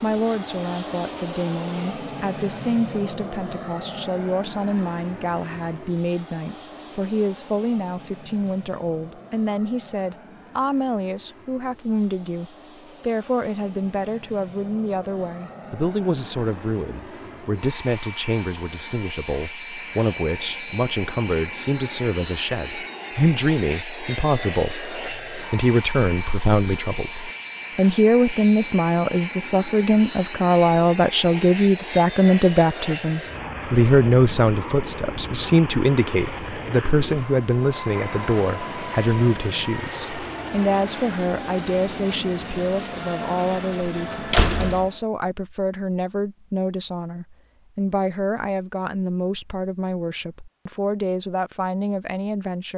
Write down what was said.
"My lord Sir Launcelot," said Dame Elaine, "at this same feast of Pentecost shall your son and mine, Galahad, be made knight, for he is fully now 15 winter old." And then he said, "Ah, Melias, who hath wounded you? Therefore it had been better to have ridden the other way." The building was a sort of ruin, where dismantled chambers were distinguishable, one of which, much encumbered, seemed to serve as a shed. "I'm dreaming. Impossible." And he returned, profoundly troubled. "And here within this mile is the suffragan of Carlisle that shall give you the sacrament of baptism." But he heard no sound of footsteps, which seemed to indicate that the person who had been listening at the door had removed his shoes. "And as for her, I dare say she is peerless above all other ladies, and also I preferred her never no dishonor, and by her I have gotten the most part of my worship. 4 days without finding of any adventure